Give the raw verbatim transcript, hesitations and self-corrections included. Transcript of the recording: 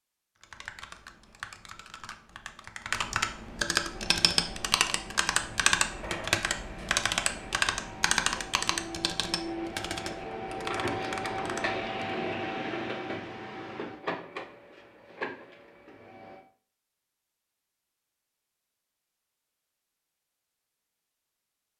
(no speech)